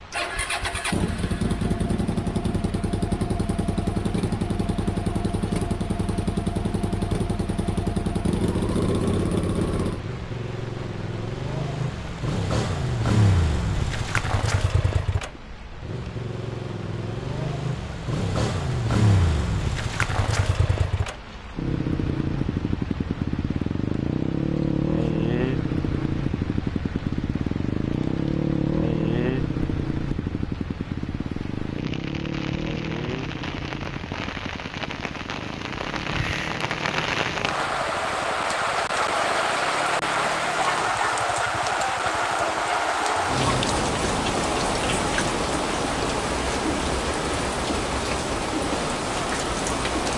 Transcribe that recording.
(no speech)